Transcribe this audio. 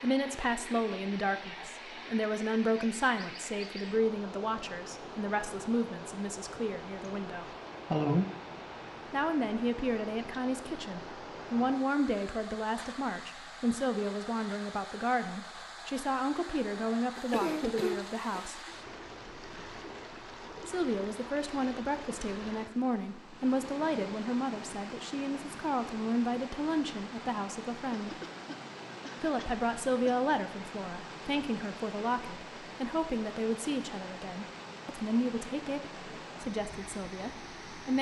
The minutes passed slowly in the darkness, and there was an unbroken silence save for the breathing of the watchers and the restless movements of Mrs. Clear near the window. Hello? Now and then he appeared at Aunt Connie's kitchen, and one warm day toward the last of March, when Sylvia was wandering about the garden, she saw Uncle Peter going up the walk to the rear of the house. Sylvia was the first one at the breakfast table the next morning, and was delighted when her mother said that she and Mrs. Carleton were invited to luncheon at the house of a friend. Philip had brought Sylvia a letter from Flora, thanking her for the locket, and hoping that they would see each other again. "And then we will take it," suggested Sylvia,